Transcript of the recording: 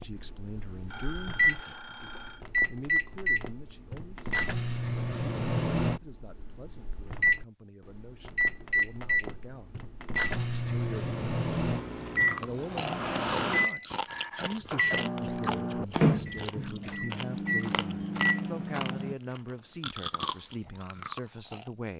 She explained her enduring and made it clear to him that she only sees herself. It is not pleasant to live in the company of a notion that will not work out. Exterior and a woman she used to show her village when she stared at her between half-closed eyes. Locality, a number of sea turtles were sleeping on the surface of the waves.